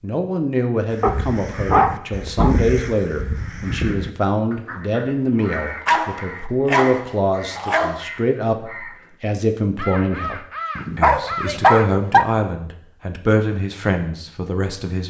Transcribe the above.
No one knew what had become of her till some days later, when she was found dead in the meal, with her poor little claws sticking straight up as if imploring help. Is to go home to Ireland and burden his friends for the rest of his